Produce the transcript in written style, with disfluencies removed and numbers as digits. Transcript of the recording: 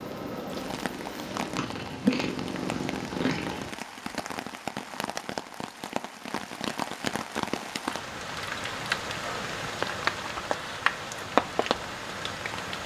(no speech)